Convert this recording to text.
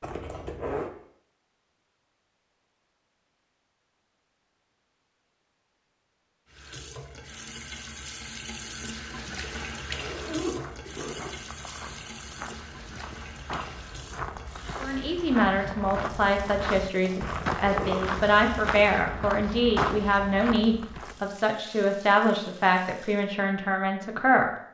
An easy matter to multiply such histories as these, but I forbear, for indeed we have no need of such to establish the fact that premature interments occur.